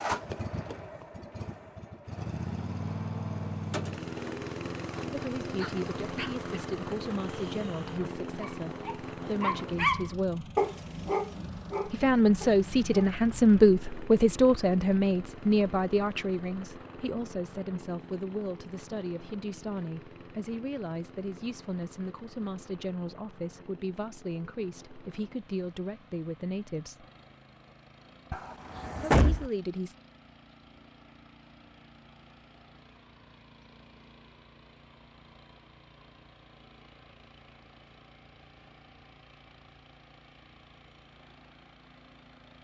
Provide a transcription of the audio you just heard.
Because of his duty, the deputy assisted quartermaster general to his successor, though much against his will. He found Monceux seated in a handsome booth with his daughter and her maids near by the archery rings. He also set himself with a will to the study of Hindustani, as he realized that his usefulness in the quartermaster general's office would be vastly increased if he could deal directly with the natives. How easily did he